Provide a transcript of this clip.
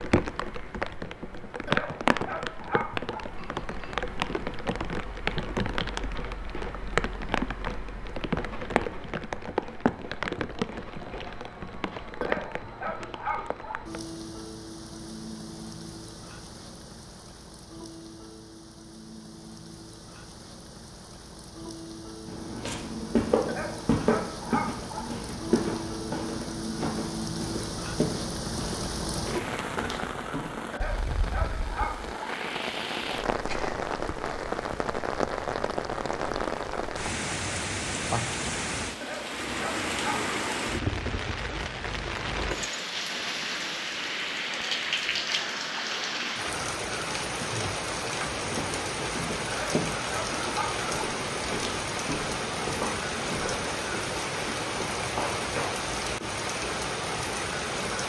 (no speech)